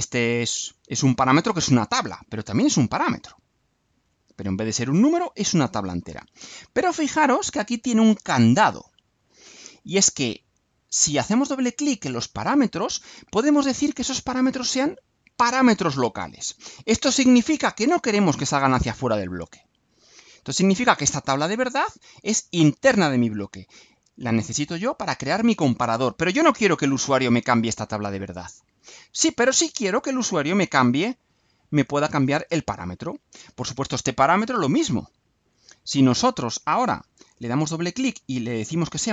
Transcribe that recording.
Este es un parámetro que es una tabla, pero también es un parámetro. Pero en vez de ser un número, es una tabla entera. Pero fijaros que aquí tiene un candado. Y es que si hacemos doble clic en los parámetros, podemos decir que esos parámetros sean parámetros locales. Esto significa que no queremos que salgan hacia afuera del bloque. Esto significa que esta tabla de verdad es interna de mi bloque. La necesito yo para crear mi comparador, pero yo no quiero que el usuario me cambie esta tabla de verdad. Sí, pero sí quiero que el usuario me pueda cambiar el parámetro. Por supuesto, este parámetro lo mismo. Si nosotros ahora le damos doble clic y le decimos que sea